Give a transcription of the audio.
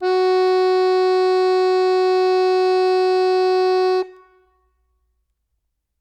(no speech)